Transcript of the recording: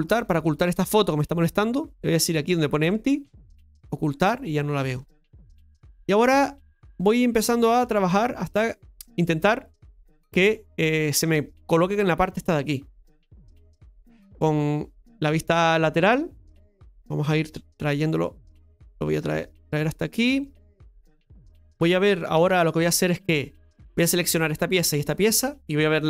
para ocultar esta foto que me está molestando. Le voy a decir aquí donde pone empty, ocultar, y ya no la veo. Y ahora voy empezando a trabajar hasta intentar que se me coloque en la parte esta de aquí. Con la vista lateral. Vamos a ir trayéndolo. Lo voy a traer hasta aquí. Voy a ver ahora, lo que voy a hacer es que voy a seleccionar esta pieza y esta pieza. Y voy a ver